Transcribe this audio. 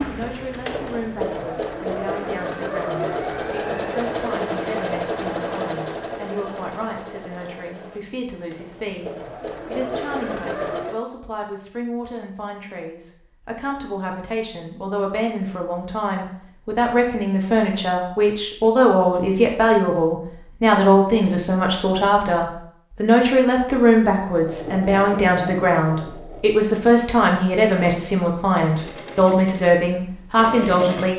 Notary left the room backwards and bowing down to the ground. It was the first time he had ever met a single coin. And you were quite right, said the notary, who feared to lose his fee. It is a charming place, well supplied with spring water and fine trees. A comfortable habitation, although abandoned for a long time, without reckoning the furniture, which, although old, is yet valuable, now that old things are so much sought after. The notary left the room backwards and bowing down to the ground. It was the first time he had ever met a similar client. Old Mrs. Irving, half indulgently,